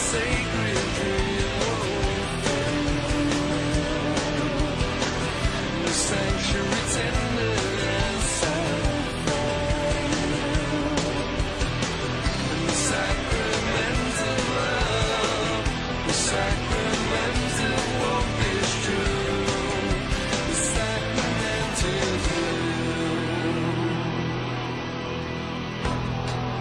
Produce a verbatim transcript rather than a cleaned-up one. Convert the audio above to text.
(no speech)